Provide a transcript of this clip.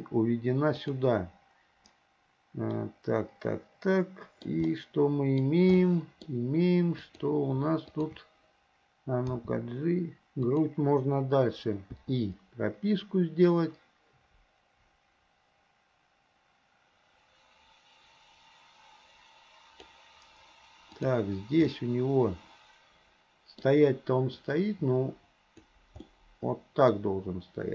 уведена сюда. Так. И что мы имеем? Имеем, что у нас тут... А ну-ка, G. Грудь можно дальше и прописку сделать. Так, здесь у него стоять-то он стоит, но вот так должен стоять.